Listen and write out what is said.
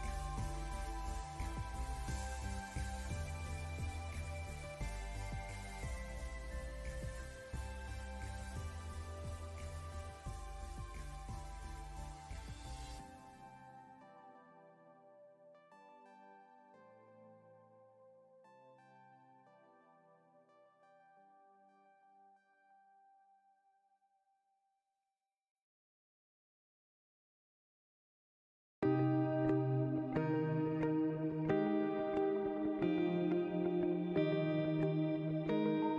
(no speech)